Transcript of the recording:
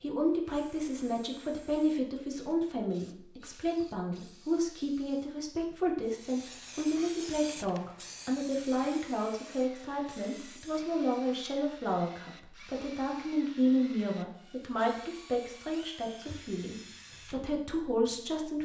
He only practices magic for the benefit of his own family, explained Bungle, who was keeping at a respectful distance from the little black dog. Under the flying clouds of her excitement it was no longer a shallow flower cup, but a darkening gleaming mirror that might give back strange depths of feeling, that had 2 holes just in